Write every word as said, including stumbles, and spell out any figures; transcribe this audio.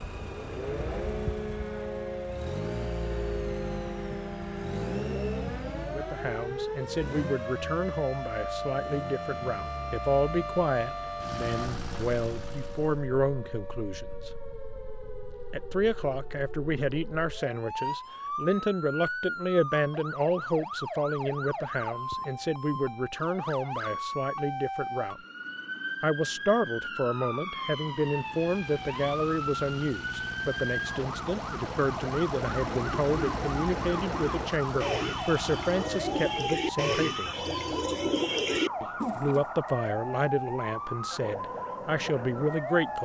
With the hounds and said we would return home by a slightly different route. If all be quiet, then, well, you form your own conclusions. At three o'clock, after we had eaten our sandwiches, Linton reluctantly abandoned all hopes of falling in with the hounds and said we would return home by a slightly different route. I was startled for a moment, having been informed that the gallery was unused, but the next instant it occurred to me that I had been told it communicated with a chamber where Sir Francis kept books and papers. I blew up the fire, lighted a lamp, and said, "I shall be really grateful